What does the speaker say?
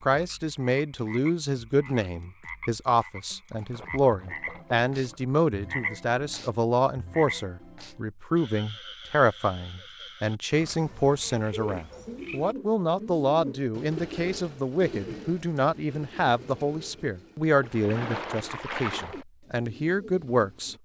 Christ is made to lose his good name, his office, and his glory, and is demoted to the status of a law enforcer, reproving, terrifying, and chasing poor sinners around. What will not the law do in the case of the wicked who do not even have the Holy Spirit? We are dealing with justification, and here good works